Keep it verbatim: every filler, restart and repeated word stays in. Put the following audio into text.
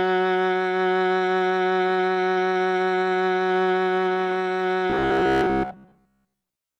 (no speech)